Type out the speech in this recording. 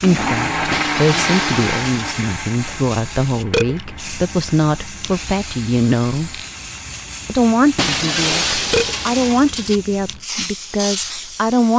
In fact, there seemed to be almost nothing throughout the whole week that was not for Patty, you know. I don't want to divvy up. I don't want to divvy up because I don't want